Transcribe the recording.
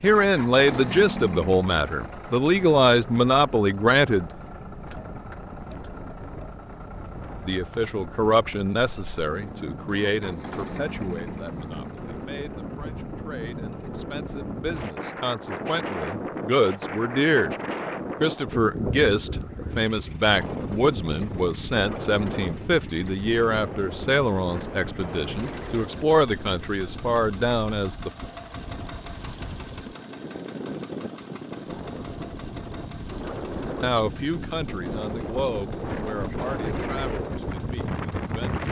Herein lay the gist of the whole matter. The legalized monopoly granted the official corruption necessary to create and perpetuate that monopoly, made the French trade an expensive business. Consequently, goods were dear. Christopher Gist, famous backwoodsman, was sent 1750, the year after Céloron's expedition, to explore the country as far down as the now few countries on the globe where a party of travelers could meet with adventure.